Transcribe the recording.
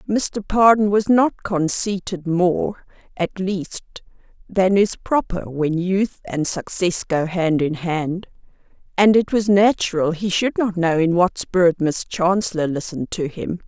Mr. Pardon was not conceited more, at least, than is proper when youth and success go hand in hand, and it was natural he should not know in what spirit Miss Chancellor listened to him.